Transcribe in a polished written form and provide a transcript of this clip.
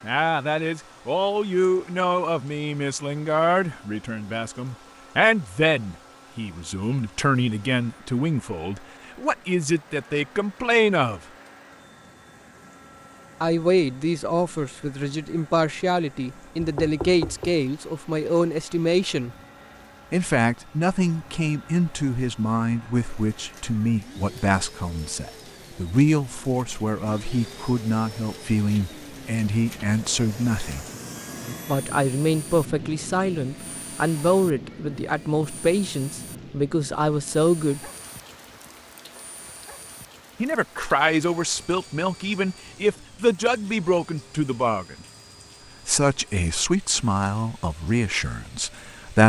"That is all you know of me, Miss Lingard," returned Bascom. "And then," he resumed, turning again to Wingfold, "what is it that they complain of?" I weighed these offers with rigid impartiality in the delicate scales of my own estimation. In fact, nothing came into his mind with which to meet what Bascom said, the real force whereof he could not help feeling, and he answered nothing. But I remained perfectly silent and bore it with the utmost patience, because I was so good. "He never cries over spilt milk, even if the jug be broken to the bargain." Such a sweet smile of reassurance that